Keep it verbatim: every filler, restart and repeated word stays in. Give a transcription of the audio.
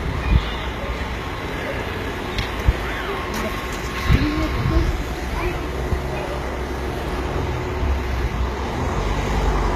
(no speech)